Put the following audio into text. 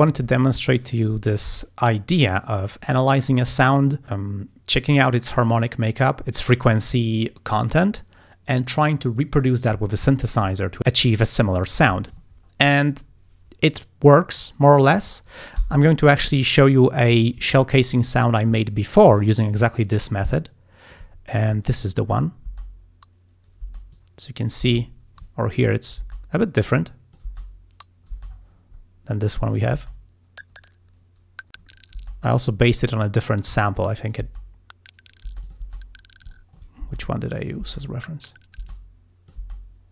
wanted to demonstrate to you this idea of analyzing a sound, checking out its harmonic makeup, its frequency content, and trying to reproduce that with a synthesizer to achieve a similar sound. And it works more or less. I'm going to actually show you a shell casing sound I made before using exactly this method. And this is the one. So you can see, or hear, it's a bit different than this one we have. I also based it on a different sample. I think which one did I use as reference?